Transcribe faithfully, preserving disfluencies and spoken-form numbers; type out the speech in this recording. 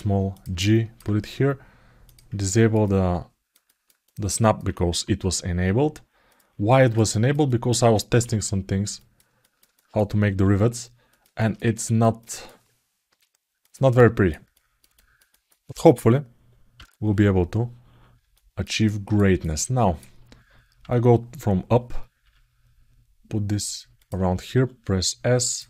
small G, put it here, disable the, the snap because it was enabled. Why it was enabled? Because I was testing some things, how to make the rivets, and it's not, it's not very pretty. But hopefully we'll be able to achieve greatness. Now, I go from up, put this around here, press S,